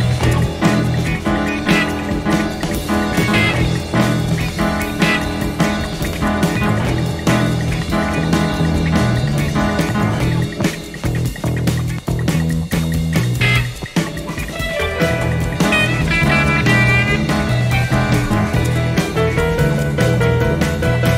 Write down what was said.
(no speech)